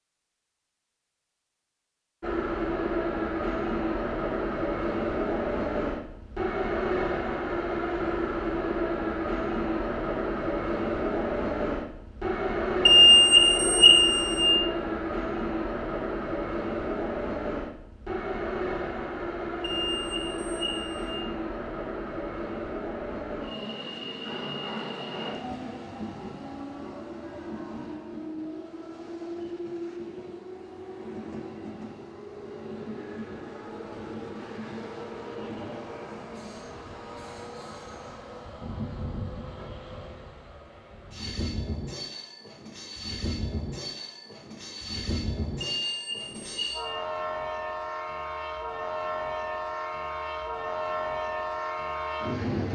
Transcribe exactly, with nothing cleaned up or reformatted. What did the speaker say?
(no speech)